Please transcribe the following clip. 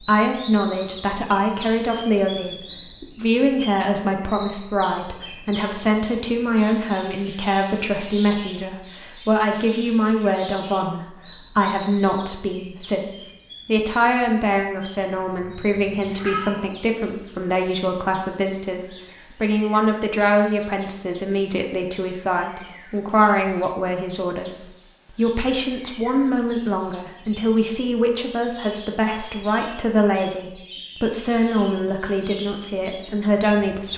I acknowledge that I carried off Leoline, viewing her as my promised bride, and have sent her to my own home in the care of a trusty messenger, where I give you my word of honour I have not been since. The attire and bearing of Sir Norman proving him to be something different from their usual class of visitors, bringing one of the drowsy apprentices immediately to his side, inquiring what were his orders. "Your patience one moment longer, until we see which of us has the best right to the lady." But Sir Norman luckily did not see it, and heard only the